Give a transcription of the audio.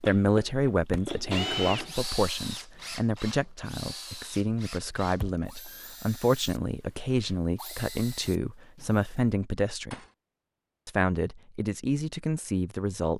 Their military weapons attain colossal proportions, and their projectiles, exceeding the prescribed limit, unfortunately occasionally cut in two some offending pedestrian. Founded, it is easy to conceive the result